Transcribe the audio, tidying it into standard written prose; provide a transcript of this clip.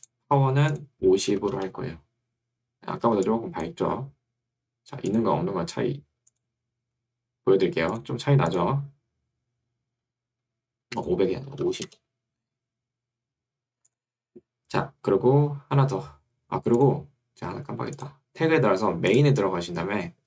파워는 50으로 할 거예요. 아까보다 조금 밝죠? 자, 있는 거 없는 거 차이 보여드릴게요. 좀 차이 나죠? 500이 아니라 50. 자, 그리고 하나 더. 그리고 제가 하나 깜빡했다. 태그에 따라서 메인에 들어가신 다음에